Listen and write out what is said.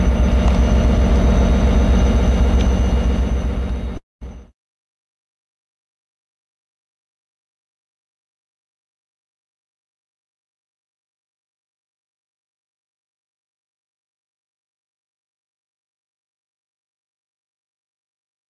(no speech)